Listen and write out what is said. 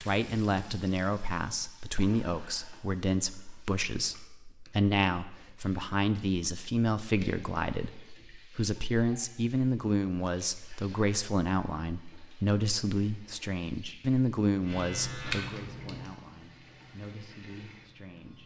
Right and left of the narrow pass, between the oaks, were dense bushes, and now, from behind these a female figure glided, whose appearance, even in the gloom, was, though graceful in outline, noticeably strange.